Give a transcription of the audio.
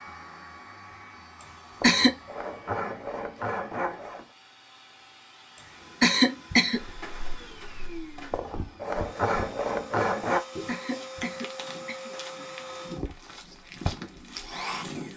(no speech)